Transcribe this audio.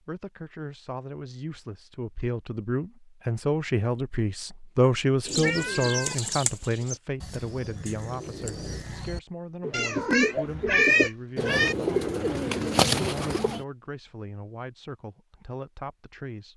Bertha Kircher saw that it was useless to appeal to the brute, and so she held her peace, though she was filled with sorrow in contemplating the fate that awaited the young officer, scarce more than a boy, would impulsively reveal it. The adored gracefully in a wide circle until it topped the trees.